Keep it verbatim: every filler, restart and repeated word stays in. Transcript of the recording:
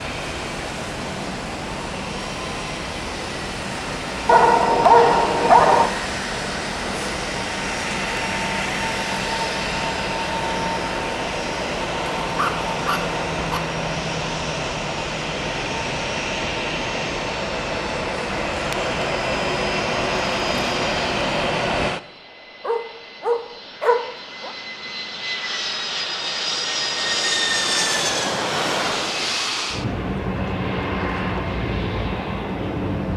(no speech)